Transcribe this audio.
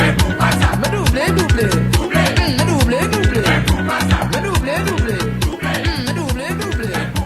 (no speech)